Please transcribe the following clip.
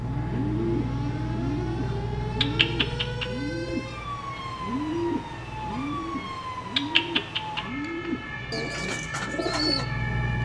(no speech)